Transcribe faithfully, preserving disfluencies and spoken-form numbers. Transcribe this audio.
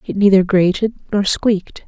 It neither grated nor squeaked.